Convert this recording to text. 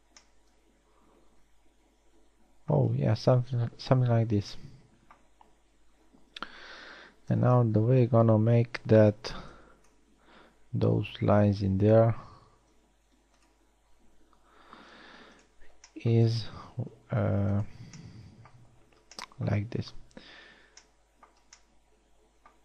Oh yeah, something like this. And now the way gonna make that those lines in there is like this.